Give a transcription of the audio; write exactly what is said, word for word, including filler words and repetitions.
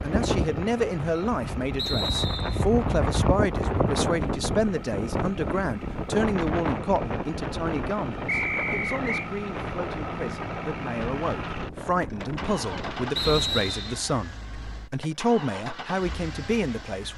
and as she had never in her life made a dress, four clever spiders were persuaded to spend the days underground, turning the wool and cotton into tiny garments. It was on this green floating prison that Mayer awoke, frightened and puzzled with the first rays of the sun. And he told Mayer how he came to be in the place